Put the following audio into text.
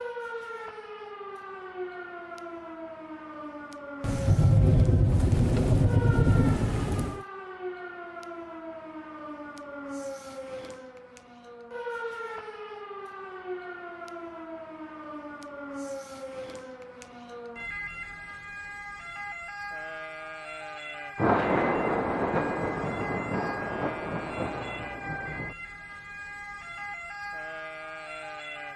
(no speech)